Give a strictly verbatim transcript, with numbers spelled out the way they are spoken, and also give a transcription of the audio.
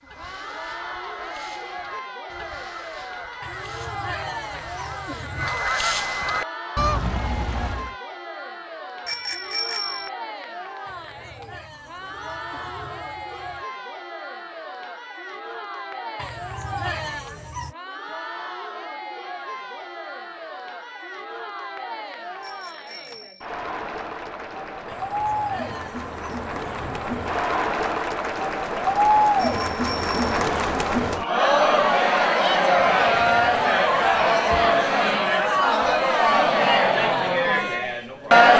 (no speech)